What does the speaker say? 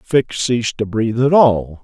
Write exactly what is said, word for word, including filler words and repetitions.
Fick ceased to breathe at all.